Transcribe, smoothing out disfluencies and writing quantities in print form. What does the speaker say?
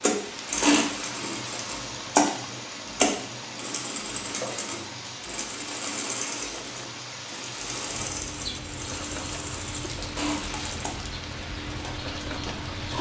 (no speech)